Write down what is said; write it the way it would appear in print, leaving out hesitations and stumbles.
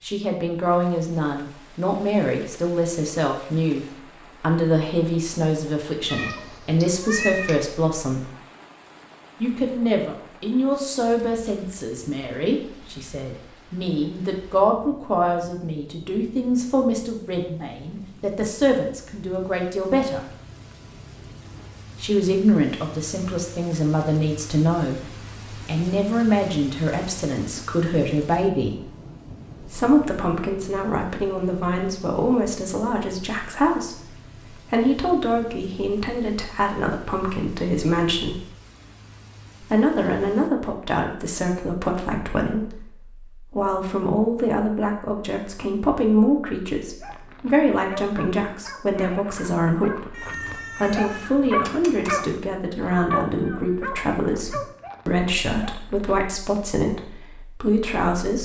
She had been growing as none, not Mary, still less herself, knew, under the heavy snows of affliction, and this was her first blossom. "You can never, in your sober senses, Mary," she said, "mean that God requires of me to do things for Mr. Redmain that the servants can do a great deal better." She was ignorant of the simplest things a mother needs to know, and never imagined her abstinence could hurt her baby. Some of the pumpkins now ripening on the vines were almost as large as Jack's house, and he told Dorothy he intended to add another pumpkin to his mansion. Another and another popped out of the circular pot-like dwelling, while from all the other black objects came popping more creatures, very like jumping jacks when their boxes are unhooked, until fully 100 stood gathered around our little group of travellers. Red shirt with white spots in it, blue trousers,